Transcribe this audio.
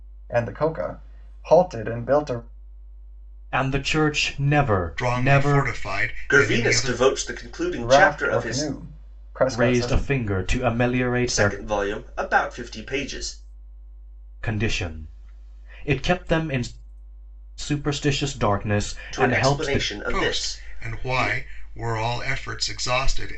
And the Coca halted and built a... And the church never fortified. Gervinus devotes the concluding chapter of his... raised a finger to ameliorate second volume, about 50 pages. Condition. It kept them in superstitious darkness and helped explanation of this. And why were all efforts exhausted